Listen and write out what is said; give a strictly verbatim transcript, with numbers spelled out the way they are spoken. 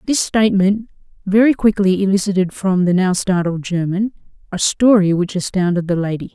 This statement very quickly elicited from the now startled German a story which astounded the lady.